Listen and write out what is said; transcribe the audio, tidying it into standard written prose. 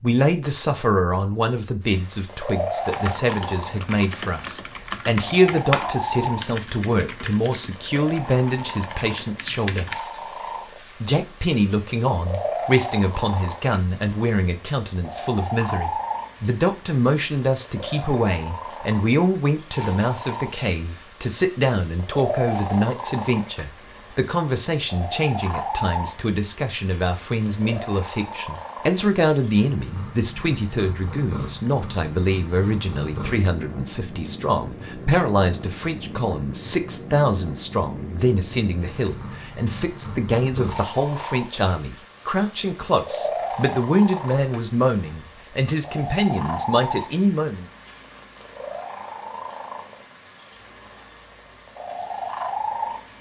We laid the sufferer on one of the beds of twigs that the savages had made for us, and here the doctor set himself to work to more securely bandage his patient's shoulder. Jack Penny looking on, resting upon his gun and wearing a countenance full of misery. The doctor motioned us to keep away, and we all went to the mouth of the cave to sit down and talk over the night's adventure, the conversation changing at times to a discussion of our friend's mental affection. As regarded the enemy, this 23rd Dragoons, not, I believe, originally 350 strong, paralysed a French column 6,000 strong, then ascending the hill, and fixed the gaze of the whole French army, crouching close, but the wounded man was moaning, and his companions might at any moment